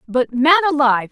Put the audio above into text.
But man alive,